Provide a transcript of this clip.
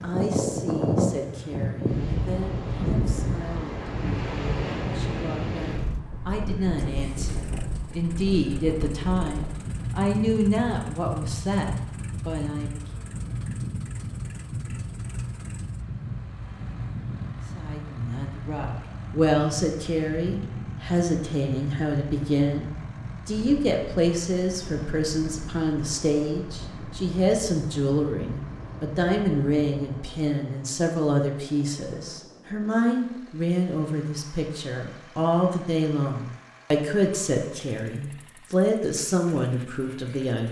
I see, said Carrie, and then half smiled at me. She brought back. I did not answer. Indeed, at the time, I knew not what was that, but I sighed on the rock. Well, said Carrie, hesitating how to begin. Do you get places for persons upon the stage? She had some jewelry, a diamond ring and pin and several other pieces. Her mind ran over this picture all the day long. I could, said Carrie, glad that someone approved of the idea.